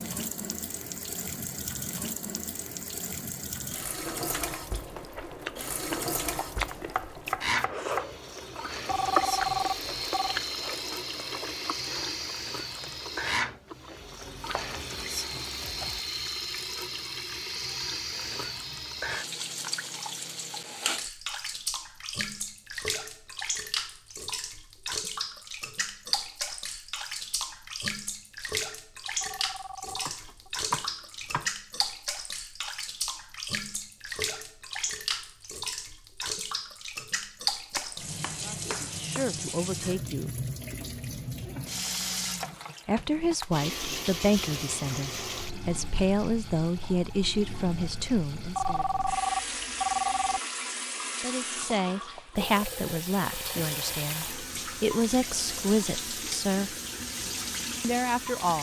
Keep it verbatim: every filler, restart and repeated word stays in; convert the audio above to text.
To overtake you. After his wife, the banker descended, as pale as though he had issued from his tomb instead of... That is to say, the half that was left, you understand. It was exquisite, sir. There, after all,